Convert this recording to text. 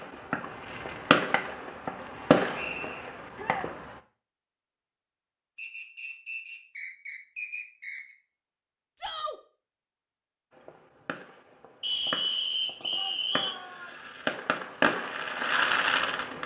(no speech)